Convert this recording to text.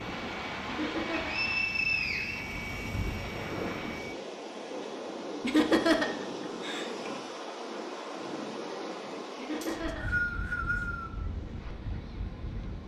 (no speech)